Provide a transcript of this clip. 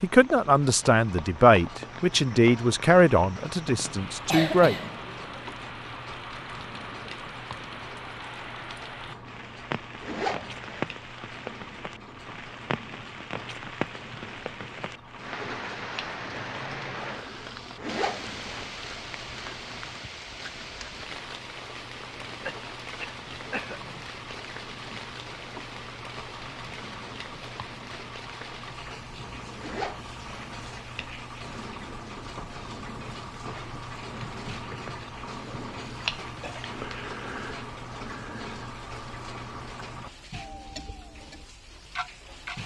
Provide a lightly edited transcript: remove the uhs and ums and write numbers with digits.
He could not understand the debate, which indeed was carried on at a distance too great.